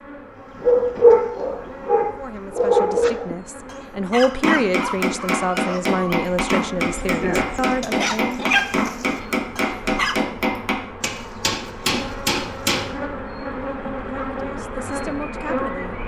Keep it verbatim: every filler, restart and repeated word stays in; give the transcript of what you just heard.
For him with special distinctness, and whole periods ranged themselves in his mind in illustration of his theories. The system worked capitally.